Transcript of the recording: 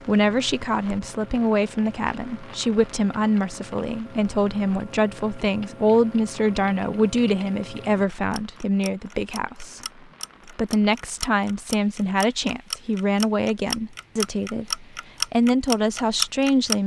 Whenever she caught him slipping away from the cabin, she whipped him unmercifully and told him what dreadful things old Mr. d'Arnault would do to him if he ever found him near the big house. But the next time Samson had a chance, he ran away again, hesitated, and then told us how strangely